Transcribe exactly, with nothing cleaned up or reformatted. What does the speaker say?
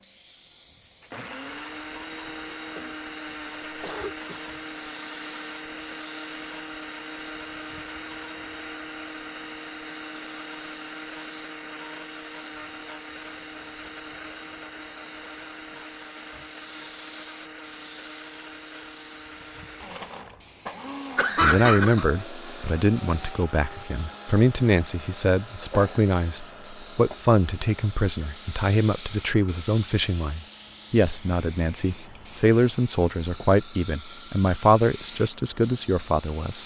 And then I remembered that I didn't want to go back again. Turning to Nancy, he said, with sparkling eyes, "What fun to take him prisoner and tie him up to the tree with his own fishing line." "Yes," nodded Nancy. "Sailors and soldiers are quite even, and my father is just as good as your father was."